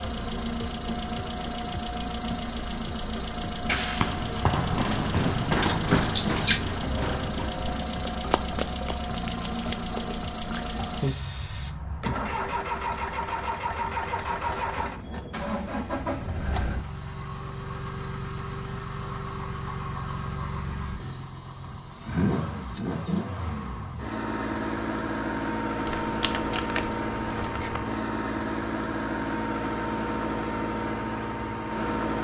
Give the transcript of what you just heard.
(no speech)